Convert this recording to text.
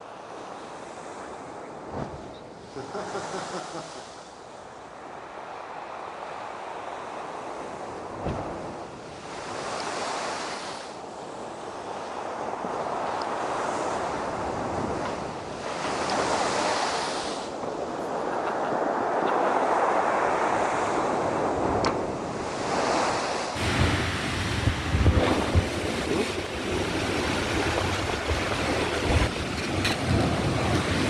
(no speech)